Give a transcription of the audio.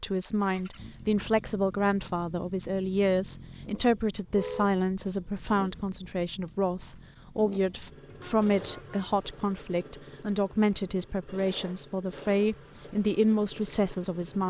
to his mind the inflexible grandfather of his early years, interpreted this silence as a profound concentration of wrath, augured from it a hot conflict, and augmented his preparations for the fray in the inmost recesses of his mind.